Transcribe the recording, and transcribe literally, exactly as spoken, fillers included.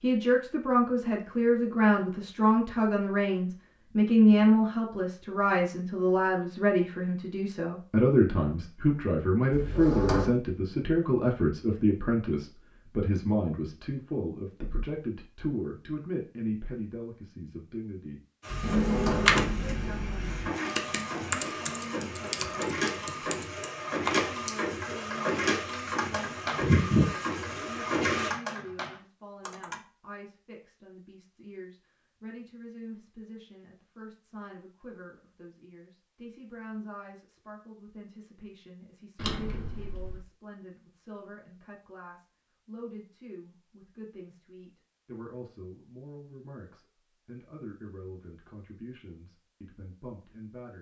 He had jerked the broncho's head clear of the ground with a strong tug on the reins, making the animal helpless to rise until the lad was ready for him to do so. At other times Hoopdriver might have further resented the satirical efforts of the apprentice, but his mind was too full of the projected tour to admit any petty delicacies of dignity. Eyes fixed on the beast's ears, ready to resume his position at the first sign of a quiver of those ears. Stacy Brown's eyes sparkled with anticipation as he surveyed the table resplendent with silver and cut glass, loaded, too, with good things to eat. There were also moral remarks and other irrelevant contributions. He'd been bumped and battered.